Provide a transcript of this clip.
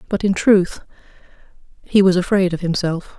but in truth, he was afraid of himself.